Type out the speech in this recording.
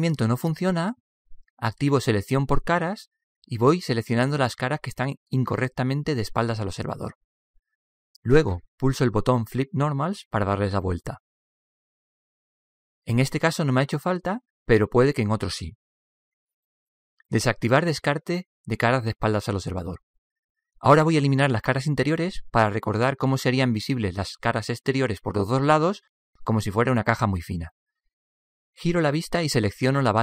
no funciona, activo selección por caras y voy seleccionando las caras que están incorrectamente de espaldas al observador. Luego pulso el botón Flip Normals para darles la vuelta. En este caso no me ha hecho falta, pero puede que en otros sí. Desactivar descarte de caras de espaldas al observador. Ahora voy a eliminar las caras interiores para recordar cómo serían visibles las caras exteriores por los dos lados, como si fuera una caja muy fina. Giro la vista y selecciono la base